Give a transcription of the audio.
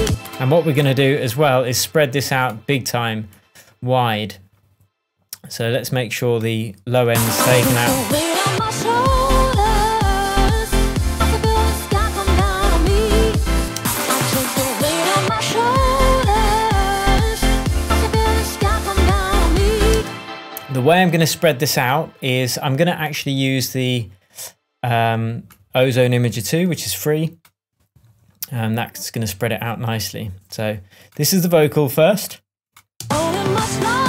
And what we're going to do as well is spread this out big time wide. So let's make sure the low end's taken out. The way I'm going to spread this out is I'm going to actually use the Ozone Imager 2, which is free. And that's going to spread it out nicely. So this is the vocal first.